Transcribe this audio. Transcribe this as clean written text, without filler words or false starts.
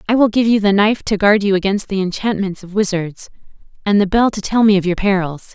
I will give you the knife to guard you against the enchantments of wizards, and the bell to tell me of your perils.